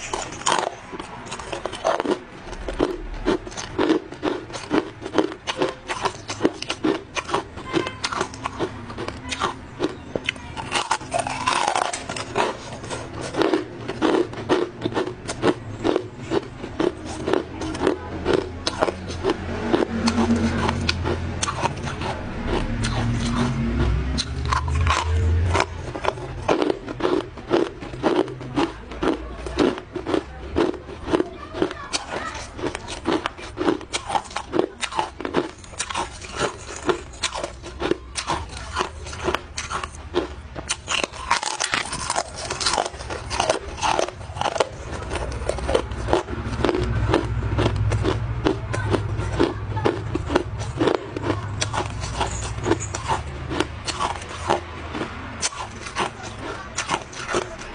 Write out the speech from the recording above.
(no speech)